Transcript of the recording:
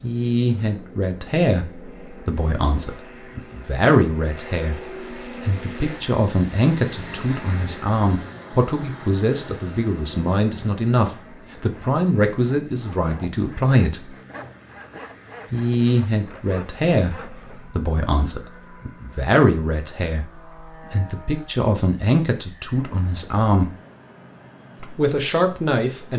He had red hair, the boy answered. Very red hair. And the picture of an anchor tattooed on his arm. For to be possessed of a vigorous mind is not enough. The prime requisite is rightly to apply it. He had red hair, the boy answered. Very red hair. And the picture of an anchor tattooed on his arm. With a sharp knife